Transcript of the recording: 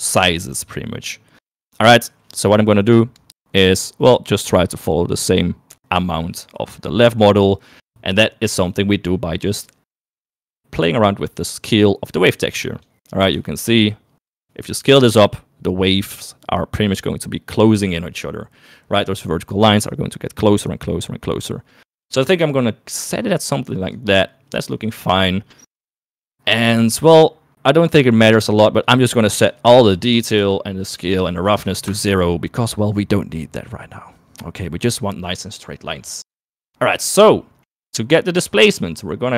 sizes pretty much. All right, so what I'm going to do is, well, just try to follow the same amount of the left model, and that is something we do by just playing around with the scale of the wave texture. All right, you can see if you scale this up, the waves are pretty much going to be closing in on each other, right? Those vertical lines are going to get closer and closer and closer. So I think I'm going to set it at something like that. That's looking fine. And, well, I don't think it matters a lot, but I'm just going to set all the detail and the scale and the roughness to 0 because, well, we don't need that right now. Okay, we just want nice and straight lines. All right, so to get the displacement, we're going